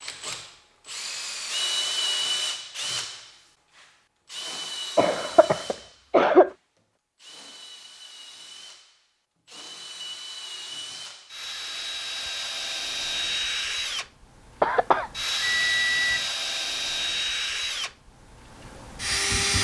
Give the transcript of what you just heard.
(no speech)